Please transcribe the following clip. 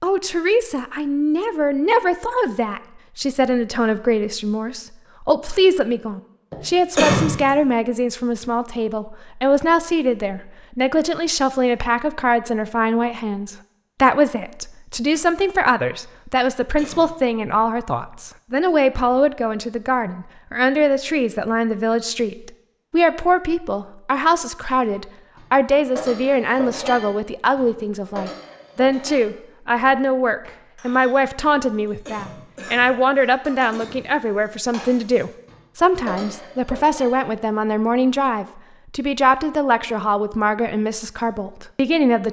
"Oh, Teresa, I never thought of that," she said in a tone of greatest remorse. "Oh, please let me go." She had swept some scattered magazines from a small table, and was now seated there, negligently shuffling a pack of cards in her fine white hands. That was it. To do something for others, that was the principal thing in all her thoughts. Then away Paula would go into the garden, or under the trees that lined the village street. "We are poor people. Our house is crowded. Our days a severe and endless struggle with the ugly things of life. Then, too, I had no work, and my wife taunted me with that, and I wandered up and down looking everywhere for something to do." Sometimes the professor went with them on their morning drive, to be dropped at the lecture hall with Margaret and Mrs. Carr-Boldt. Beginning of the